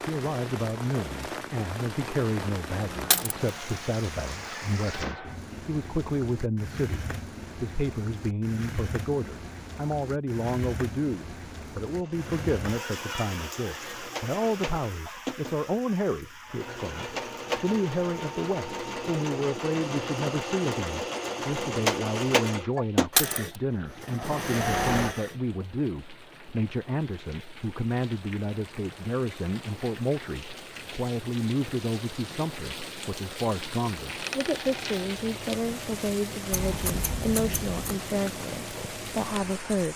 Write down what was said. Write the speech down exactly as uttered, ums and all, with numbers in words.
He arrived about noon, and as he carried no baggage except the saddlebags and weapons, he was quickly within the city, his papers being in perfect order. I'm already long overdue, but it will be forgiven at such a time as this. By all the powers, it's our own Harry, he exclaimed. The new Harry of the West, whom we were afraid we should never see again. Yesterday, while we were enjoying our Christmas dinner and talking of the things that we would do, Major Anderson, who commanded the United States garrison in Fort Moultrie, quietly moved it over to Sumter, which is far stronger. Look at history and consider the waves of religion, emotional and character that have occurred